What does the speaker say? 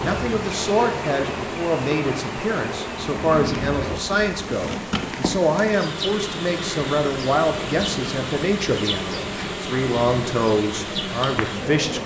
Nothing of the sort has before made its appearance so far as the annals of science go, and so I am forced to make some rather wild guesses at the nature of the animal. 3 long toes, armed with vicious